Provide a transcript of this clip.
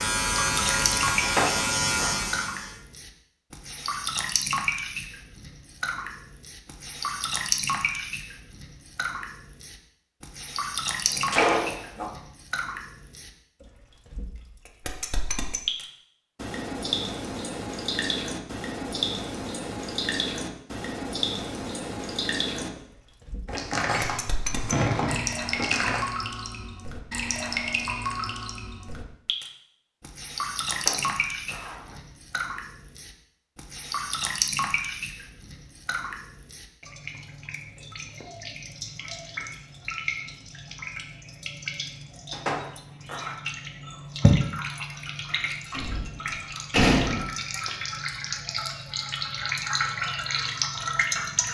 (no speech)